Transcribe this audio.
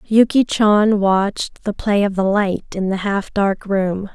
Yuki-chan watched the play of the light in the half-dark room.